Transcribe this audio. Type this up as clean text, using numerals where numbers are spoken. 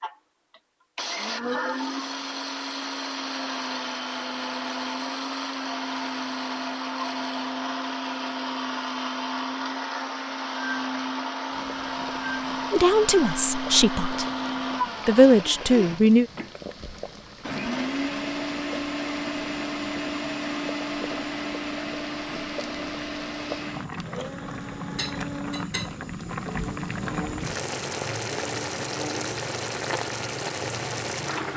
Down to us, she thought. The village, too, renewed.